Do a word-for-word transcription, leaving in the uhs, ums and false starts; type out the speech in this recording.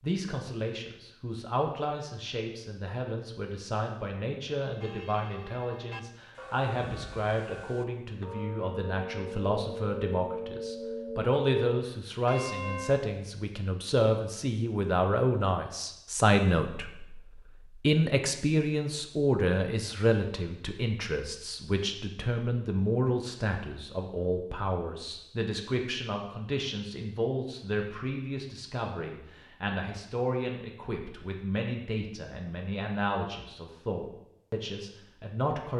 These constellations, whose outlines and shapes in the heavens were designed by nature and the divine intelligence, I have described according to the view of the natural philosopher Democritus, but only those whose rising and settings we can observe and see with our own eyes. Side note: in experience, order is relative to interests which determine the moral status of all powers. The description of conditions involves their previous discovery, and a historian equipped with many data and many analogies of thought, and not